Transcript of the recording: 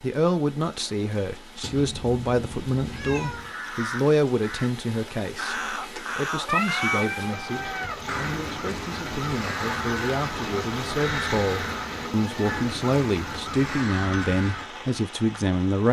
The Earl would not see her. She was told by the footman at the door. His lawyer would attend to her case. It was Thomas who gave the message, and he expressed his opinion of her shortly afterward in the servants' hall. He was walking slowly, stooping now and then, as if to examine the road.